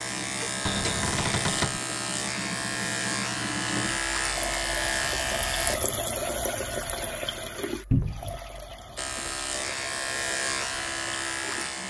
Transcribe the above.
(no speech)